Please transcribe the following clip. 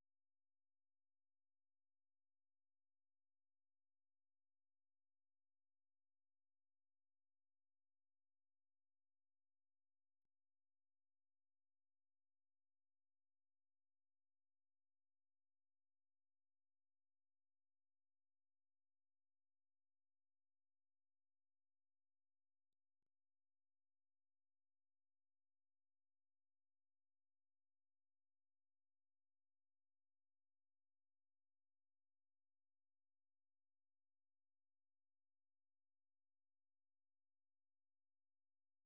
(no speech)